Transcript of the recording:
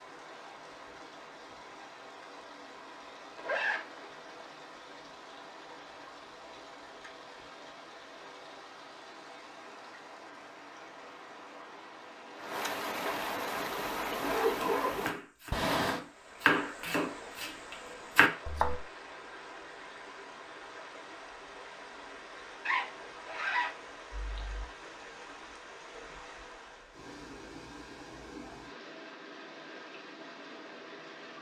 (no speech)